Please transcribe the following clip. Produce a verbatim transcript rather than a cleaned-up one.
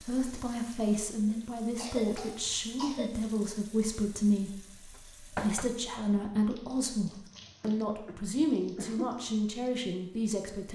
first by a face and then by this thought which surely the devils have whispered to me. Mister Challoner and Oswald. And not presuming too much in cherishing these expectations,